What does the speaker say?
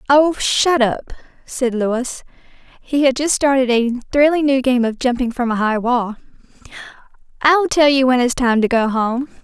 "Oh, shut up," said Louis. He had just started a thrilling new game of jumping from a high wall. "I'll tell you when it's time to go home."